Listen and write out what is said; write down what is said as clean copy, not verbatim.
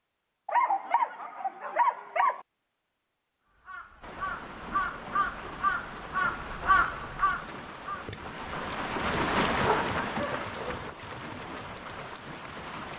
(no speech)